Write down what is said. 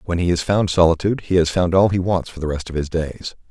When he has found solitude, he has found all he wants for the rest of his days.